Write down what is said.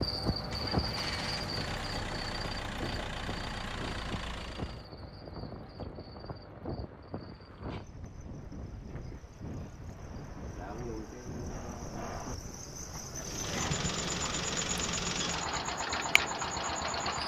(no speech)